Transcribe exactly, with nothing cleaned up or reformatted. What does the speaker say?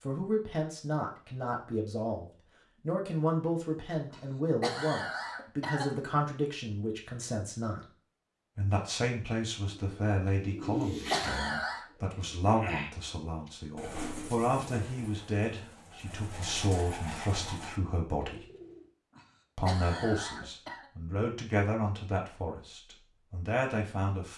For who repents not cannot be absolved, nor can one both repent and will at once, because of the contradiction which consents not. In that same place was the fair Lady Colombe's tomb, that was longing to Sir Lancelot. For after he was dead, she took his sword and thrust it through her body. Upon their horses, and rode together unto that forest, and there they found a